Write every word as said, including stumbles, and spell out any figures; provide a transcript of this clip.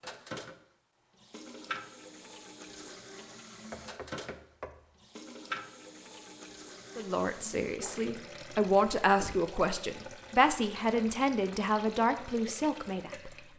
Good lord, seriously? I want to ask you a question. Bessie had intended to have a dark blue silk made up,